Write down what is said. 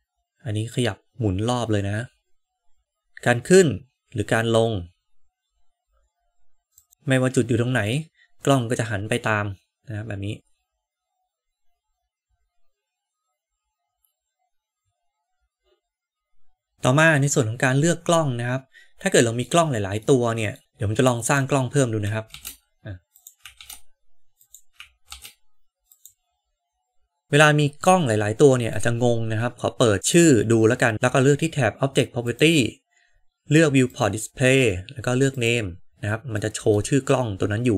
อันนี้ขยับหมุนรอบเลยนะการขึ้นหรือการลงไม่ว่าจุดอยู่ตรงไหนกล้องก็จะหันไปตามนะแบบนี้ต่อมาในส่วนของการเลือกกล้องนะครับถ้าเกิดเรามีกล้องหลายๆตัวเนี่ยเดี๋ยวผมจะลองสร้างกล้องเพิ่มดูนะครับเวลามีกล้องหลายๆตัวเนี่ยอาจจะงงนะครับขอเปิดชื่อดูแล้วกันแล้วก็เลือกที่แถบ Object Property เลือก Viewport Display แล้วก็เลือก Name นะครับมันจะโชว์ชื่อกล้องตัวนั้นอยู่